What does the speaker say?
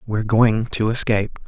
We're going to escape.